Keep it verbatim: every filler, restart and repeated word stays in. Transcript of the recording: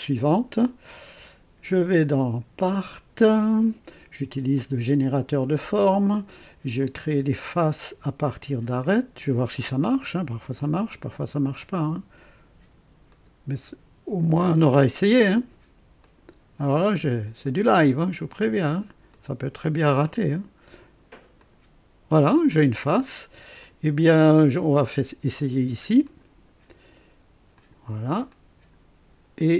suivante. Je vais dans Part, j'utilise le générateur de forme, je crée des faces à partir d'arêtes, je vais voir si ça marche, hein. Parfois ça marche, parfois ça marche pas. Hein. Mais au moins on aura essayé. Hein. Alors là, c'est du live, hein, je vous préviens, hein. Ça peut très bien rater. Hein. Voilà, j'ai une face. Eh bien, on va faire essayer ici. Voilà. Et